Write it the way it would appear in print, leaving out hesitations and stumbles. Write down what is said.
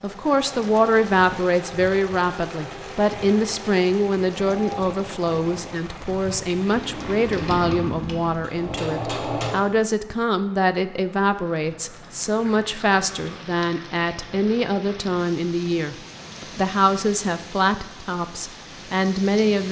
Of course, the water evaporates very rapidly, but in the spring, when the Jordan overflows and pours a much greater volume of water into it, how does it come that it evaporates so much faster than at any other time in the year? The houses have flat tops, and many of